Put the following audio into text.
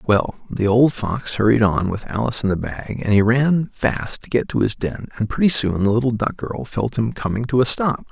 Well, the old fox hurried on with Alice in the bag, and he ran fast to get to his den, and pretty soon the little duck girl felt him coming to a stop.